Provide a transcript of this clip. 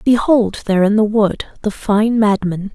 Behold there in the wood the fine madman,